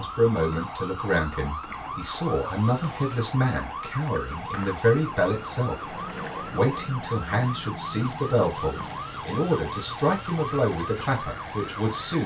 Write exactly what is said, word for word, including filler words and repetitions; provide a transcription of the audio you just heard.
for a moment to look around him, he saw another headless man cowering in the very bell itself, waiting till Hans should seize the bell pull, in order to strike him a blow with the clapper which would soon